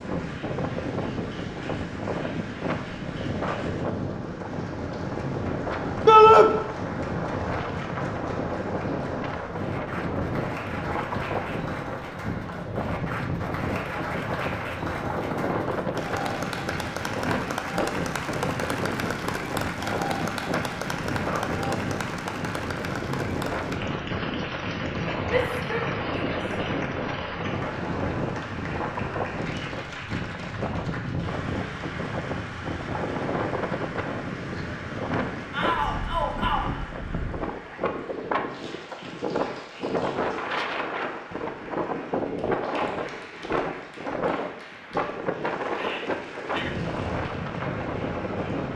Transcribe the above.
(no speech)